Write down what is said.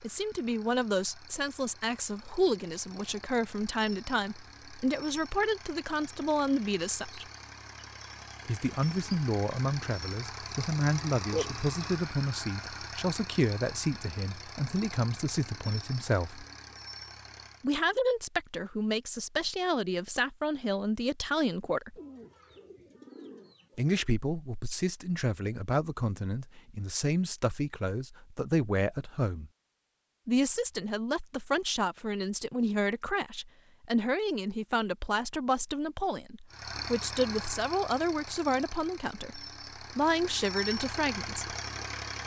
It seemed to be one of those senseless acts of hooliganism which occur from time to time, and it was reported to the constable on the beat as such. Is the unwritten law among travellers that a man's luggage deposited upon a seat shall secure that seat to him until he comes to sit upon it himself? We have an inspector who makes a speciality of Saffron Hill and the Italian quarter. English people will persist in travelling about the continent in the same stuffy clothes that they wear at home. The assistant had left the front shop for an instant when he heard a crash, and hurrying in he found a plaster bust of Napoleon, which stood with several other works of art upon the counter, lying shivered into fragments.